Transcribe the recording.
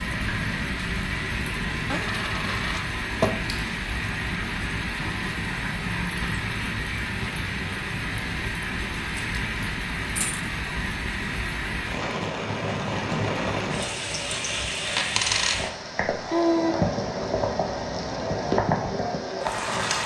(no speech)